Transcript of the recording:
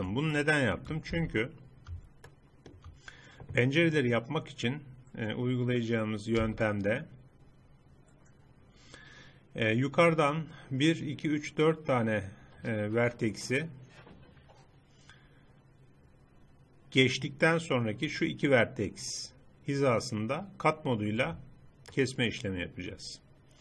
Bunu neden yaptım? Çünkü pencereleri yapmak için uygulayacağımız yöntemde yukarıdan 1, 2, 3, 4 tane vertex'i geçtikten sonraki şu 2 vertex hizasında kat moduyla kesme işlemi yapacağız.